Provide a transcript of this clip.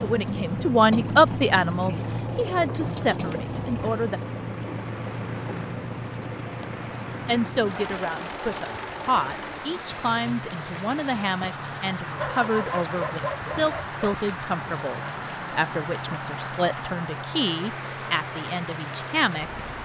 When it came to winding up the animals, he had to separate in order that and so get around quicker. Each climbed into one of the hammocks and were covered over with silk-quilted comfortables, after which Mr. Split turned a key at the end of each hammock